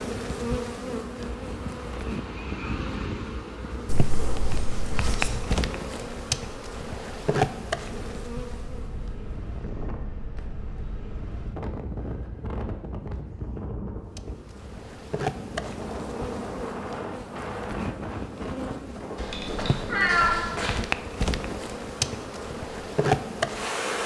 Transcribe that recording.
(no speech)